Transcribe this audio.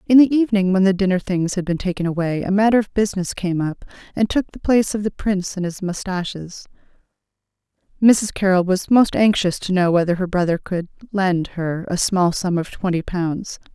In the evening, when the dinner things had been taken away, a matter of business came up, and took the place of the prince and his moustaches. Mrs. Carroll was most anxious to know whether her brother could lend her a small sum of £20.